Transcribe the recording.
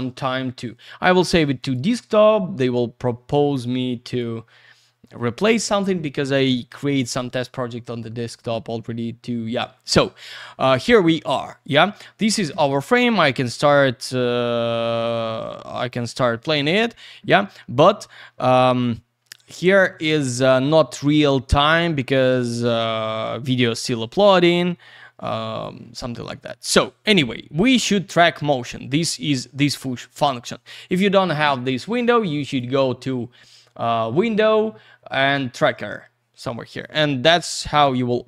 time to, I will save it to desktop. They will propose me to replace something because I create some test project on the desktop already too. Yeah, so here we are. Yeah, this is our frame. I can start playing it. Yeah, but here is not real time because video is still uploading, something like that. So anyway, we should track motion. This is this function. If you don't have this window, you should go to window and tracker somewhere here, and that's how you will